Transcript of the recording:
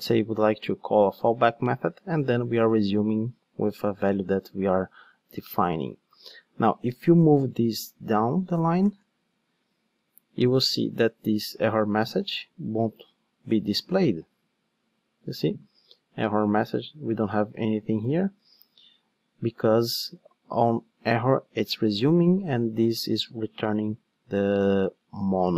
say we would like to call a fallback method, and then we are resuming with a value that we are defining. Now, if you move this down the line, you will see that this error message won't be displayed. You see, error message, we don't have anything here, because on error it's resuming and this is returning the mono.